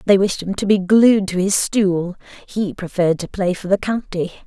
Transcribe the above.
They wished him to be glued to his stool. He preferred to play for the county.